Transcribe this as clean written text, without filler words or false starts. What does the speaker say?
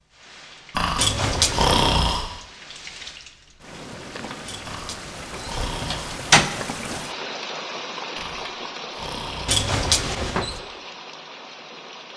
(no speech)